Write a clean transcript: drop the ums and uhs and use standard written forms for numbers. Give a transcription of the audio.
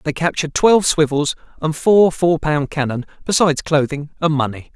They captured 12 swivels and 4 4-pound cannon, besides clothing and money.